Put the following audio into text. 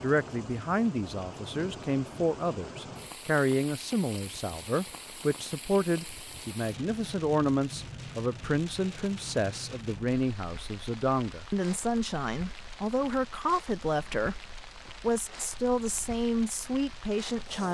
Directly behind these officers came 4 others, carrying a similar salver, which supported the magnificent ornaments of a prince and princess of the reigning house of Zodanga. And Sunshine, although her cough had left her, was still the same sweet, patient child.